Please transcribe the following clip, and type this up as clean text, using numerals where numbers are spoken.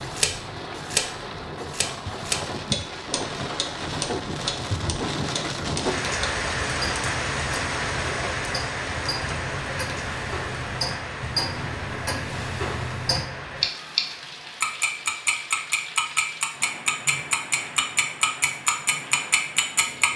(no speech)